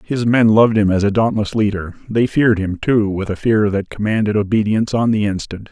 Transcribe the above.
His men loved him as a dauntless leader. They feared him, too, with a fear that commanded obedience on the instant.